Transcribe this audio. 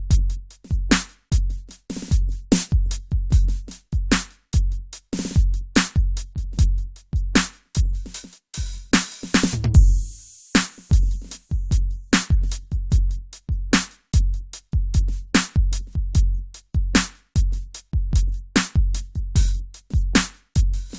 (no speech)